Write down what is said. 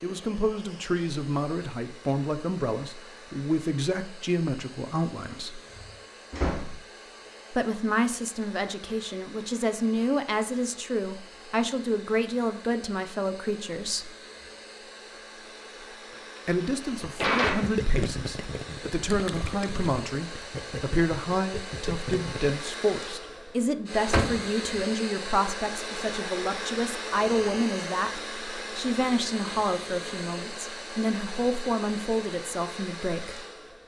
It was composed of trees of moderate height formed like umbrellas, with exact geometrical outlines. But with my system of education, which is as new as it is true, I shall do a great deal of good to my fellow creatures. At a distance of 500 paces, at the turn of a high promontory, appeared a high, tufted, dense forest. Is it best for you to injure your prospects with such a voluptuous, idle woman as that? She vanished in a hollow for a few moments, and then her whole form unfolded itself in the break.